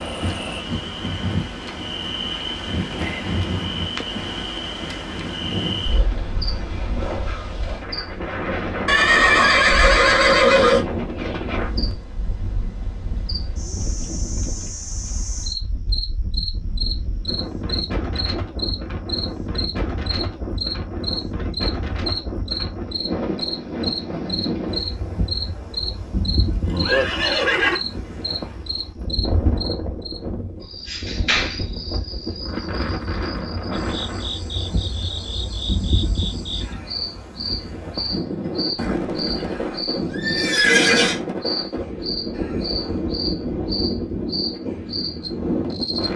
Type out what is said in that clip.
(no speech)